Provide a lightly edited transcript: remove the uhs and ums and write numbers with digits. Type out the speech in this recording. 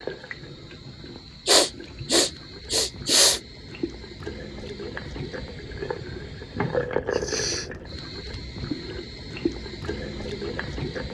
(no speech)